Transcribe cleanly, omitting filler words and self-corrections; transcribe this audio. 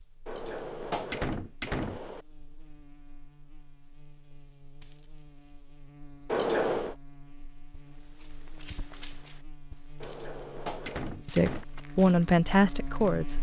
One of fantastic chords.